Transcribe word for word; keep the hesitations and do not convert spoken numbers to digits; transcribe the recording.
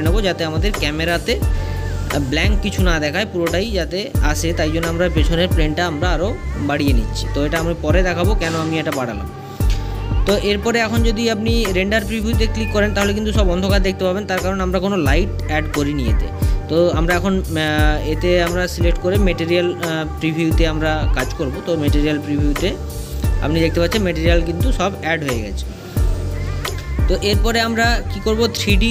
নেব যাতে আমাদের ক্যামেরাতে ব্ল্যাঙ্ক কিছু না দেখায়, পুরোটাই যাতে আসে। তাই জন্য আমরা পেছনের প্লেনটা আমরা আরও বাড়িয়ে নিচ্ছি। তো এটা আমি পরে দেখাবো কেন আমি এটা বাড়ালাম। তো এরপরে এখন যদি আপনি রেন্ডার প্রিভিউতে ক্লিক করেন তাহলে কিন্তু সব অন্ধকার দেখতে পাবেন, তার কারণ আমরা কোনো লাইট অ্যাড করিনি এতে। তো আমরা এখন এতে আমরা সিলেক্ট করে মেটেরিয়াল প্রিভিউতে আমরা কাজ করব। তো মেটেরিয়াল প্রিভিউতে আপনি দেখতে পাচ্ছেন মেটেরিয়াল কিন্তু সব অ্যাড হয়ে গেছে। তো এরপরে আমরা কি করব, থ্রি ডি